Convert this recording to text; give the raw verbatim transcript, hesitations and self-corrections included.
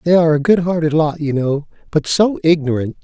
They are a good-hearted lot, you know, but so ignorant.